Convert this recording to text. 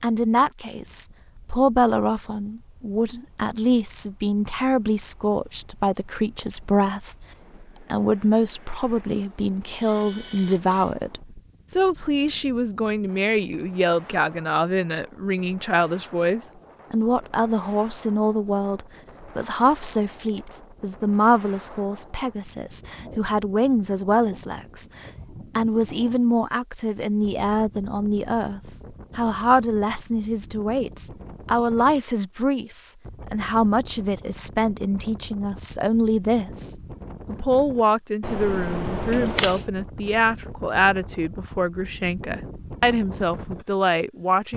And in that case, poor Bellerophon would at least have been terribly scorched by the creature's breath, and would most probably have been killed and devoured. "So pleased she was going to marry you," yelled Calganava in a ringing childish voice. And what other horse in all the world was half so fleet as the marvellous horse Pegasus, who had wings as well as legs, and was even more active in the air than on the earth? How hard a lesson it is to wait! Our life is brief, and how much of it is spent in teaching us only this. The Pole walked into the room and threw himself in a theatrical attitude before Grushenka. He eyed himself with delight, watching